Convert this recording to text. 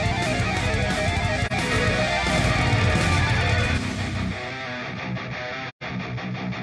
(no speech)